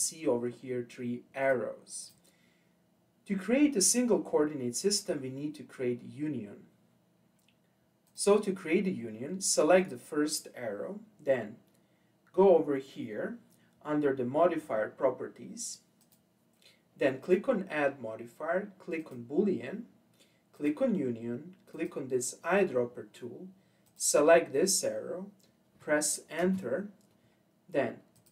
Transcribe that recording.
see over here 3 arrows. To create a single coordinate system, we need to create a union. So to create a union, select the first arrow, then go over here under the modifier properties, then click on add modifier, click on Boolean, click on union, click on this eyedropper tool, select this arrow, press enter, then